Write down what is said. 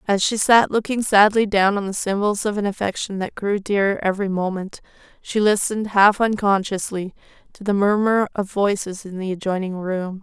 As she sat looking sadly down on the symbols of an affection that grew dearer every moment, she listened half unconsciously to the murmur of voices in the adjoining room.